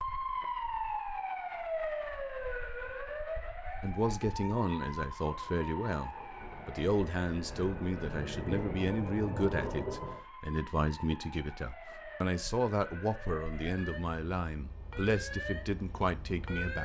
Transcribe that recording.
and was getting on, as I thought, fairly well, but the old hands told me that I should never be any real good at it, and advised me to give it up. When I saw that whopper on the end of my line, blessed if it didn't quite take me aback.